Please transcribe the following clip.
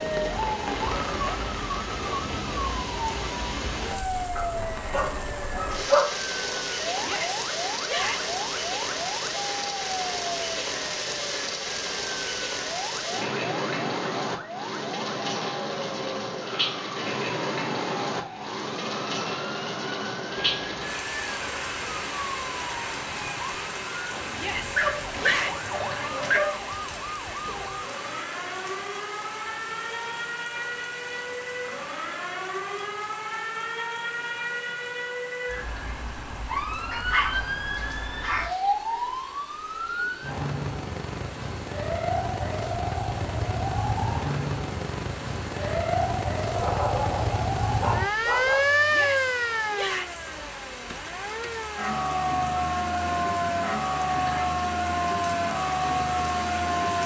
(no speech)